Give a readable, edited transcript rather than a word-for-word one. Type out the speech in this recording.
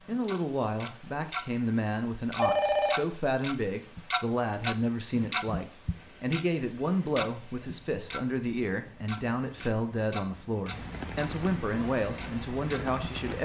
In a little while, back came the man with an ox so fat and big, the lad had never seen its like, and he gave it one blow with his fist under the ear, and down it fell dead on the floor. And to whimper and wail, and to wonder how she should